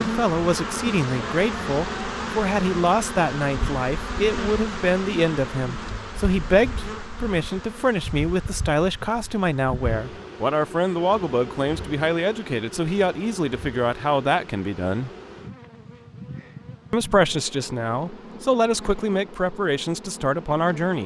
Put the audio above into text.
The fellow was exceedingly grateful, for had he lost that 9th life, it would have been the end of him. So he begged permission to furnish me with the stylish costume I now wear. What our friend the Wogglebug claims to be highly educated, so he ought easily to figure out how that can be done. Time is precious just now, so let us quickly make preparations to start upon our journey.